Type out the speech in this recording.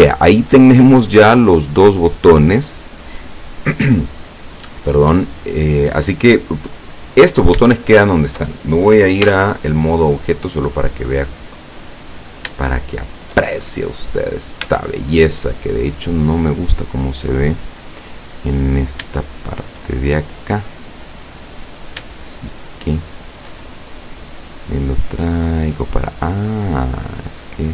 Ahí tenemos ya los dos botones. Perdón, así que estos botones quedan donde están. Me voy a ir a el modo objeto solo para que vea, para que aprecie usted esta belleza, que de hecho no me gusta cómo se ve en esta parte de acá. Así que me lo traigo para... es que